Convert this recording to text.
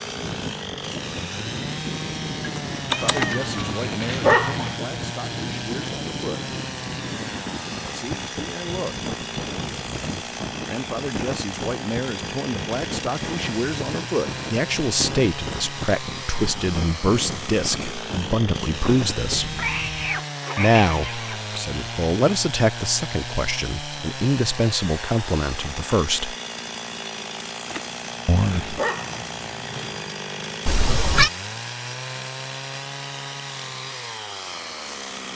Probably Jesse's white mare flat stockfish gears on the foot. See? Yeah, look. Grandfather Jesse's white mare is pulling the black stockfish she wears on her foot. The actual state of this cracked, twisted, and burst disc abundantly proves this. Now, said Full, let us attack the second question, an indispensable complement of the first.